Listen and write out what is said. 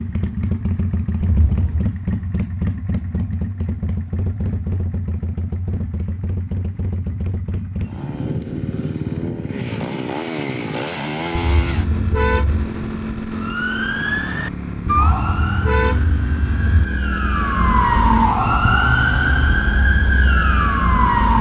(no speech)